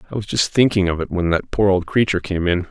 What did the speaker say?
I was just thinking of it when that poor old creature came in.